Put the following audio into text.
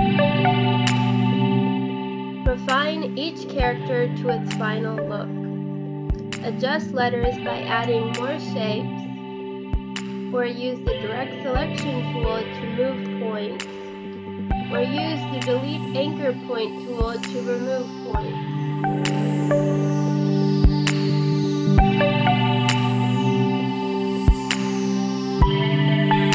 Refine each character to its final look. Adjust letters by adding more shapes, or use the direct selection tool to move points, or use the delete anchor point tool to remove points.